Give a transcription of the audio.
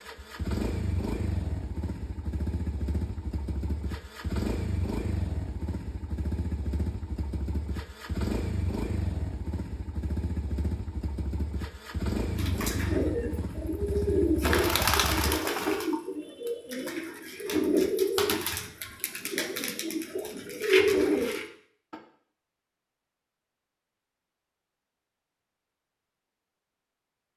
(no speech)